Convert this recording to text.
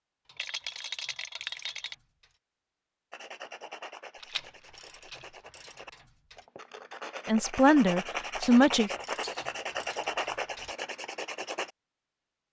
and splendor, so much